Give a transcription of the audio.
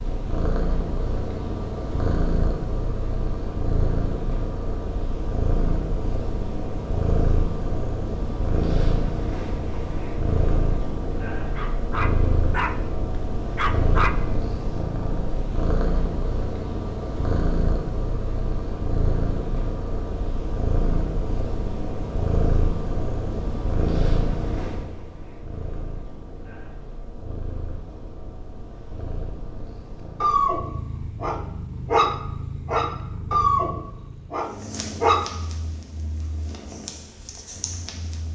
(no speech)